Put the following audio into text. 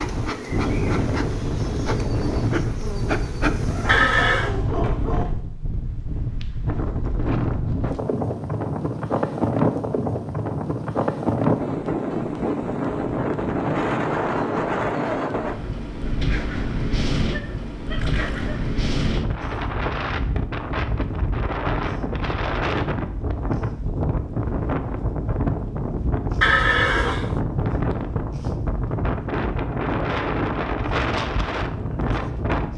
(no speech)